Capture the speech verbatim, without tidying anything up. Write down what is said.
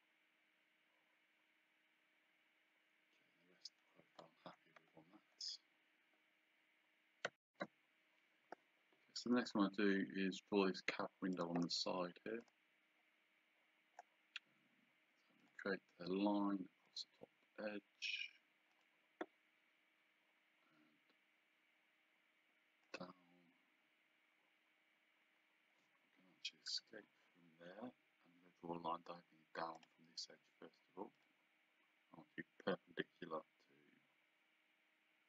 Okay, the rest I'm happy with on that. Okay, so the next one I do is draw this cab window on the side here. Create a line across the top edge and down. You can actually escape from there. I'm going to draw a line diagonally down from this edge first of all. I want to be perpendicular to